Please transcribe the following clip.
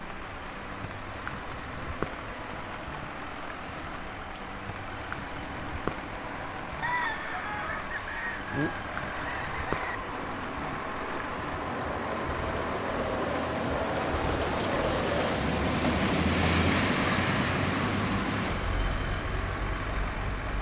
(no speech)